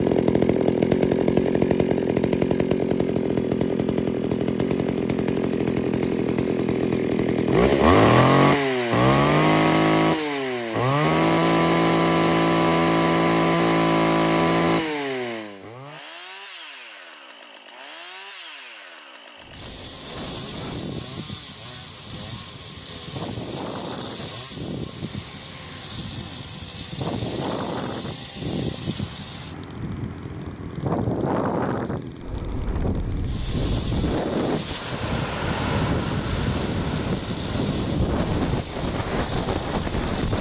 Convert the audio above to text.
(no speech)